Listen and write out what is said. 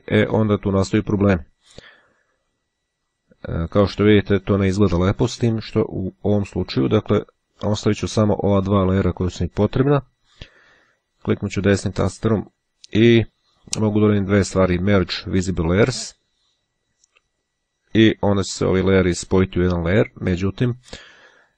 onda tu nastaju problemi. Kao što vidite, to ne izgleda lepo, s tim što u ovom slučaju, dakle, ostavit ću samo ova dva layera koja su mi potrebna. Kliknut ću desnim tasterom i mogu dodati dve stvari, merge visible layers, i onda će se ovi layeri spojiti u jedan layer. Međutim,